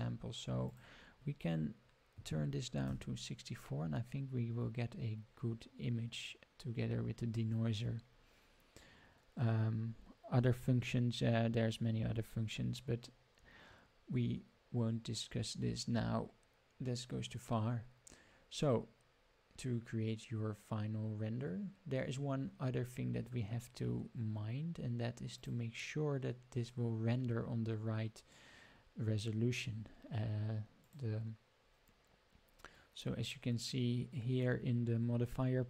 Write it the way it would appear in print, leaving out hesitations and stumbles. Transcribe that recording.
example. So we can turn this down to 64, and I think we will get a good image together with the denoiser. Other functions, there's many other functions, but we won't discuss this now. This goes too far. So to create your final render, there is one other thing that we have to mind, and that is to make sure that this will render on the right resolution. So as you can see here in the modifier